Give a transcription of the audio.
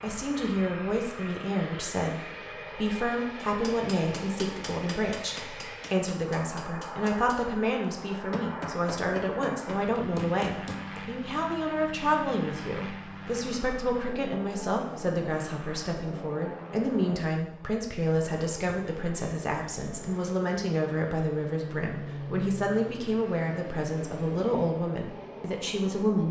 I seemed to hear a voice in the air which said, "Be firm, happen what may, and seek the golden branch," answered the grasshopper, and I thought the command must be for me, so I started at once, though I don't know the way. "You have the honor of traveling with you, this respectable cricket and myself," said the grasshopper, stepping forward. In the meantime, Prince Peerless had discovered the princess's absence, and was lamenting over it by the river's brim, when he suddenly became aware of the presence of a little old woman. "That she was a woman